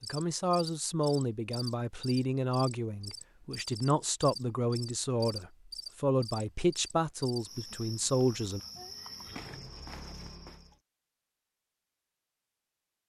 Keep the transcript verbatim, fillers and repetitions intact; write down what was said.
The commissars of Smolny began by pleading and arguing, which did not stop the growing disorder, followed by pitched battles between soldiers and